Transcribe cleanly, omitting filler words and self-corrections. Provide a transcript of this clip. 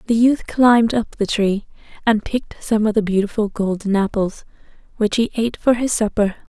The youth climbed up the tree and picked some of the beautiful golden apples, which he ate for his supper.